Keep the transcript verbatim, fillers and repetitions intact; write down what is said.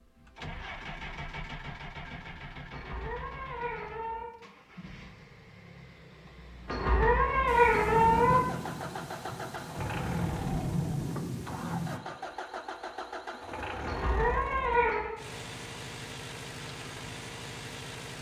(no speech)